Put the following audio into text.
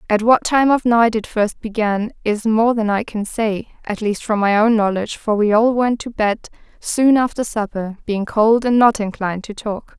At what time of night it first began is more than I can say, at least from my own knowledge, for we all went to bed soon after supper, being cold and not inclined to talk.